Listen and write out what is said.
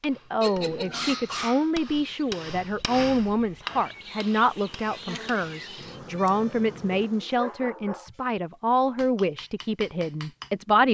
And oh, if she could only be sure that her own woman's heart had not looked out from hers, drawn from its maiden shelter in spite of all her wish to keep it hidden. Its body